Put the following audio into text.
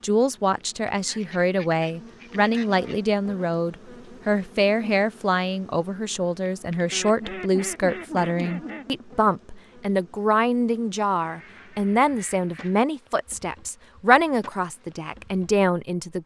Jules watched her as she hurried away, running lightly down the road, her fair hair flying over her shoulders and her short blue skirt fluttering. A great bump and a grinding jar, and then the sound of many footsteps running across the deck and down into the